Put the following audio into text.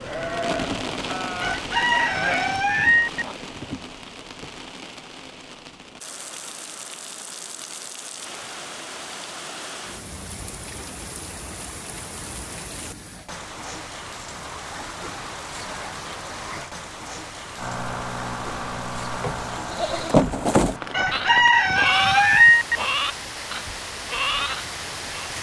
(no speech)